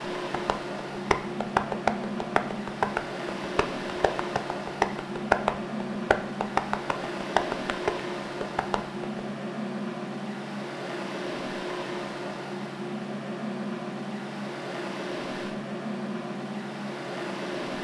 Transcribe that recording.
(no speech)